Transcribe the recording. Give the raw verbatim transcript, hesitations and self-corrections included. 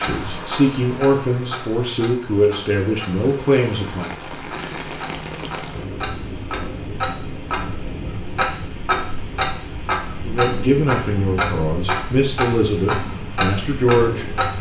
seeking orphans forsooth who had established no claims upon it. Who had given up in your cause Miss Elizabeth, Master George,